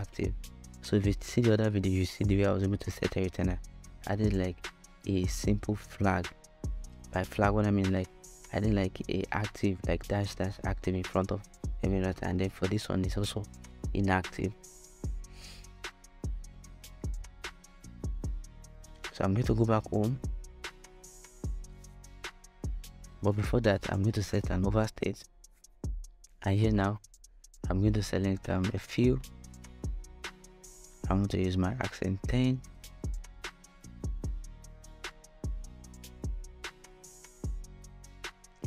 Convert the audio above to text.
active. So if you see the other video, you see the way I was able to set everything. I added like a simple flag. By flag, what I mean, like I did like a active, like dash active in front of every letter, and then for this one it's also inactive. So I'm going to go back home, but before that I'm going to set an overstate, and here now I'm going to select a few. I'm going to use my accent 10.